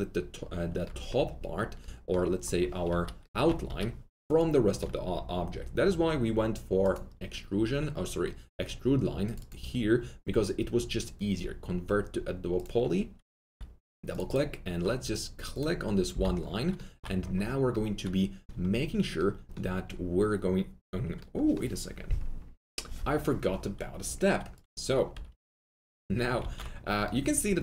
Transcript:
the top part, or let's say our outline, from the rest of the object. That is why we went for extrude line here, because it was just easier. Convert to Adobe Poly, double click, and let's just click on this one line. And now we're going to be making sure that we're going, oh, wait a second, I forgot about a step. So now you can see that